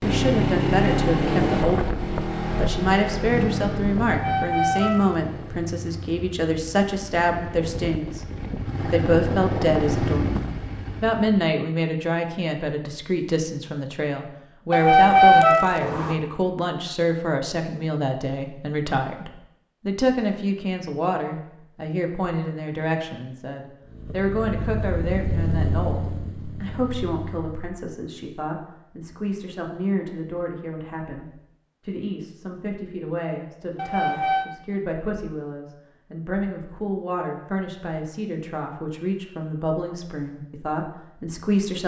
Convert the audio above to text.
You should have done better to have kept hold of him." But she might have spared herself the remark, for in the same moment the princesses gave each other such a stab with their stings that they both fell dead as a doornail. About midnight we made a dry camp at a discreet distance from the trail, where, without building a fire, we made a cold lunch serve for our second meal that day, and retired. They took in a few cans of water. I here pointed in their direction and said, "They were going to cook over there behind that knoll." "I hope she won't kill the princesses," she thought, and squeezed herself nearer to the door to hear what happened. To the east, some 50 feet away, stood a tub, obscured by pussy willows, and brimming with cool water furnished by a cedar trough which reached from the bubbling spring. She thought, and squeezed herself